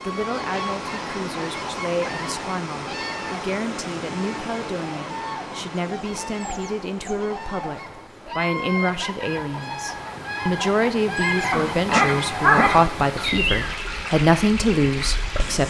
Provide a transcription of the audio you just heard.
The Little Admiralty cruisers which lay at Esquimalt would guarantee that New Caledonia should never be stampeded into a republic by an inrush of aliens. The majority of the youthful adventurers who were caught by the fever had nothing to lose except